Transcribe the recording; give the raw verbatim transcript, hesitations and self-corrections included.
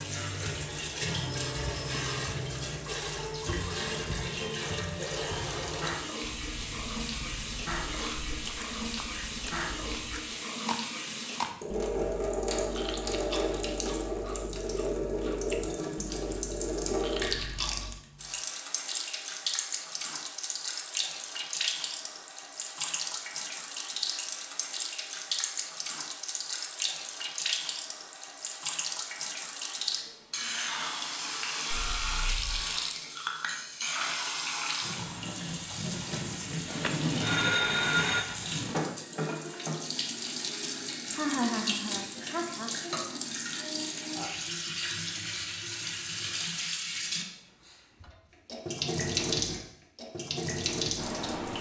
(no speech)